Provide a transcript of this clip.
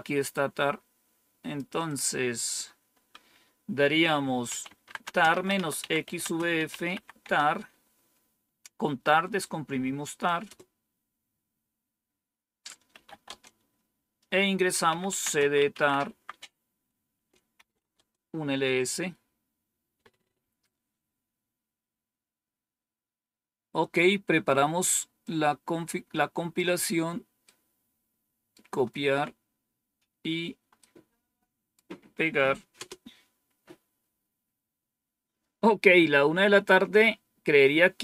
aquí está tar. Entonces daríamos tar menos x sube f tar. Con tar descomprimimos tar. E ingresamos c de tar, un ls. Ok, preparamos la compilación, copiar y pegar. Ok, la 1 de la tarde, creería que